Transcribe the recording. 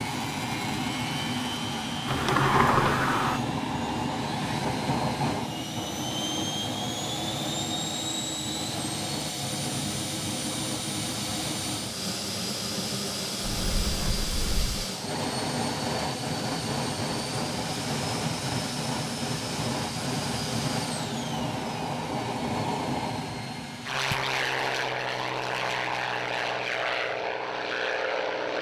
(no speech)